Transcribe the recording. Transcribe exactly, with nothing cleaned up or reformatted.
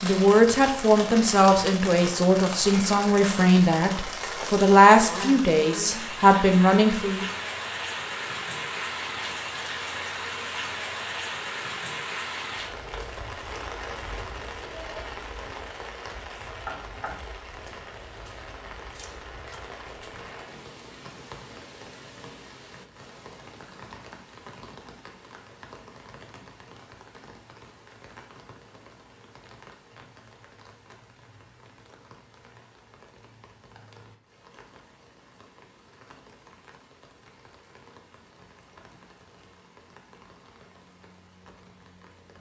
The words had formed themselves into a sort of sing-song refrain that, for the last few days, had been running through